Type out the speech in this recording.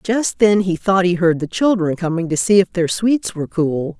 Just then he thought he heard the children coming to see if their sweets were cool.